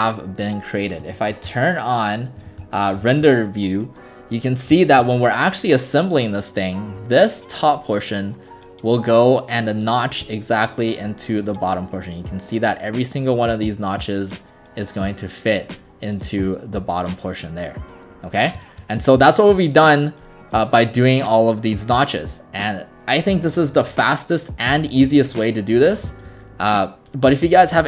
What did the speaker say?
have been created. If I turn on render view, you can see that when we're actually assembling this thing, this top portion will go and notch exactly into the bottom portion. You can see that every single one of these notches is going to fit into the bottom portion there. Okay, and so that's what will be done by doing all of these notches. And I think this is the fastest and easiest way to do this. But if you guys have